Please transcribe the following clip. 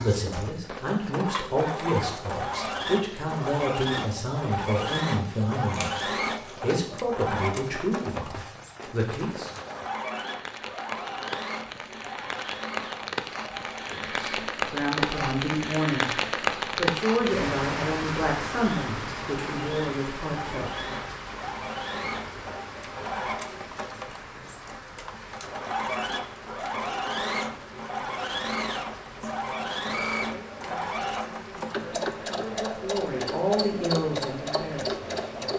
the simplest and most obvious thoughts which can there be assigned for any phenomenon is probably the true one, the case. Grounded for hunting warning. The shores end on only black sunbanks, which we wore with parquet. Pouring all the ills into the air.